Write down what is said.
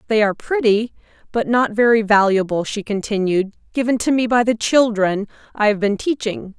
They are pretty, but not very valuable, she continued, given to me by the children I have been teaching.